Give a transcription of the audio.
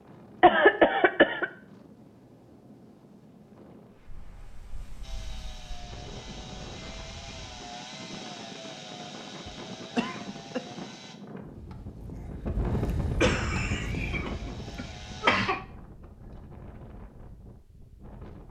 (no speech)